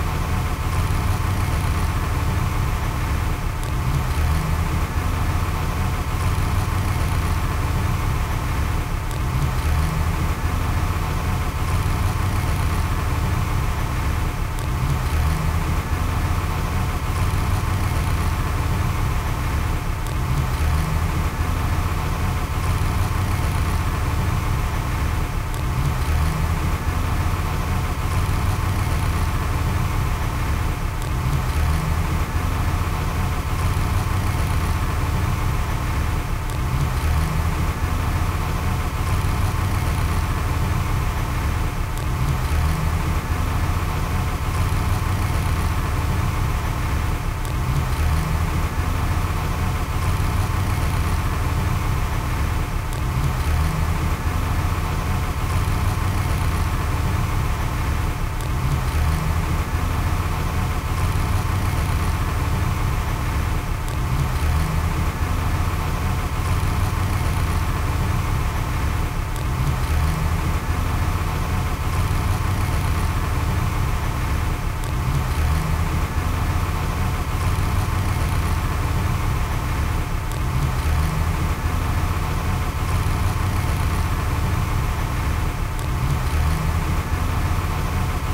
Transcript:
(no speech)